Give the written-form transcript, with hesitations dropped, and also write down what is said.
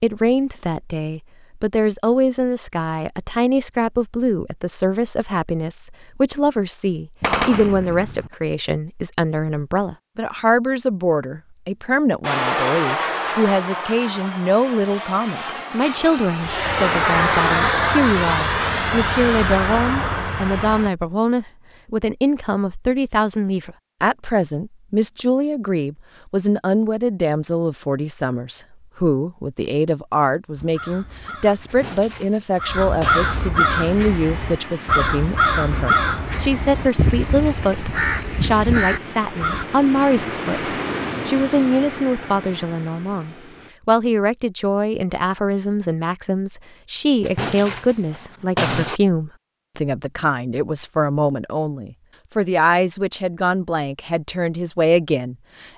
It rained that day, but there is always in the sky a tiny scrap of blue at the service of happiness, which lovers see, even when the rest of creation is under an umbrella. But it harbors a boarder, a permanent one, I believe, who has occasioned no little comment. "My children," said the grandfather, "here you are, Monsieur le Baron and Madame la Baronne, with an income of 30,000 livres." At present, Miss Julia Grebe was an unwedded damsel of 40 summers, who, with the aid of art, was making desperate but ineffectual efforts to detain the youth which was slipping from her. She set her sweet little foot, shod in white satin, on Marius' foot. She was in unison with Father Gillenormand. While he erected joy into aphorisms and maxims, she exhaled goodness like a perfume. Nothing of the kind. It was for a moment only. For the eyes which had gone blank had turned his way again,